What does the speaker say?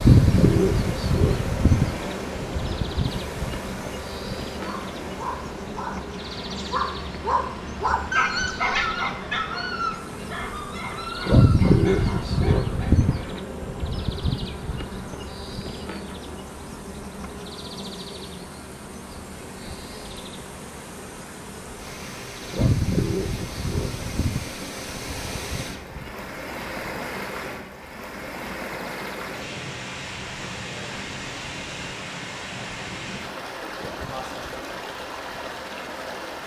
(no speech)